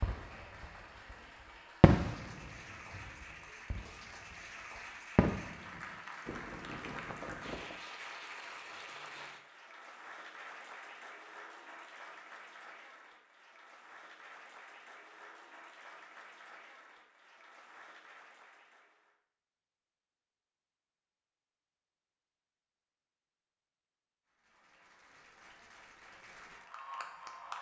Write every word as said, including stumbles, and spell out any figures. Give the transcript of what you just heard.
(no speech)